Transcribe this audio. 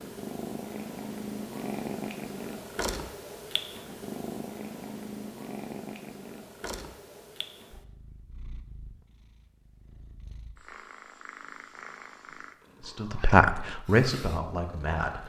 Let's do the pack. Race about like mad.